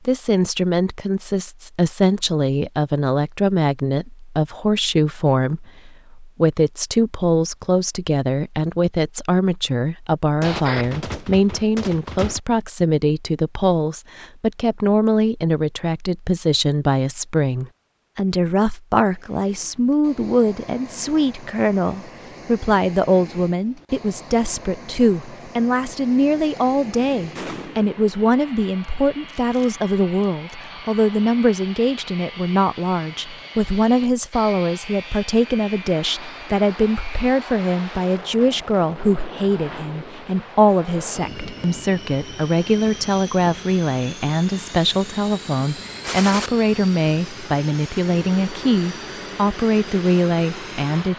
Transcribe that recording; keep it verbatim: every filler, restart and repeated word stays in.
This instrument consists essentially of an electromagnet of horseshoe form, with its two poles close together and with its armature, a bar of iron, maintained in close proximity to the poles, but kept normally in a retracted position by a spring. "Under rough bark lies smooth wood and sweet kernel," replied the old woman. "It was desperate too, and lasted nearly all day, and it was one of the important battles of the world, although the numbers engaged in it were not large. With one of his followers he had partaken of a dish that had been prepared for him by a Jewish girl who hated him and all of his sect." Circuit, a regular telegraph relay, and a special telephone, an operator may, by manipulating a key, operate the relay and its